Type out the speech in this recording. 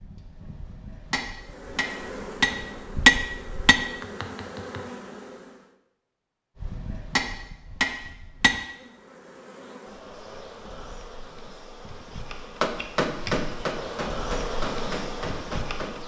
(no speech)